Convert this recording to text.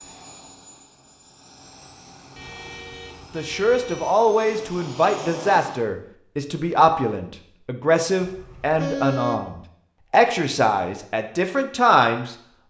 The surest of all ways to invite disaster is to be opulent, aggressive, and unarmed. Exercise, at different times,